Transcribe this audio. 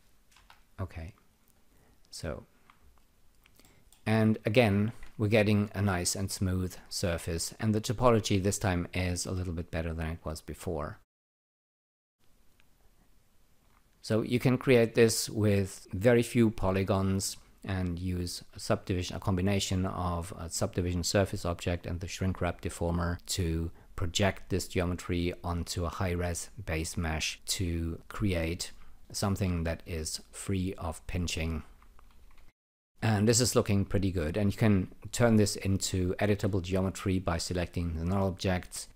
Okay, so, and again, we're getting a nice and smooth surface, and the topology this time is a little bit better than it was before. So you can create this with very few polygons and use a combination of a subdivision surface object and the shrink wrap deformer to project this geometry onto a high-res base mesh to create something that is free of pinching. And this is looking pretty good, and you can turn this into editable geometry by selecting the null objects